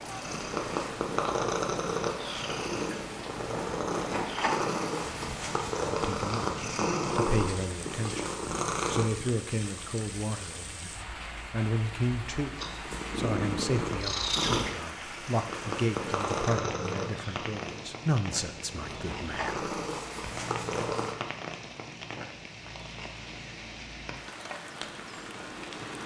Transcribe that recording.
to pay you any attention. So if you came with cold water, and when he came to, saw him safely out of the churchyard, locked the gate and departed in their different ways. Nonsense, my good man.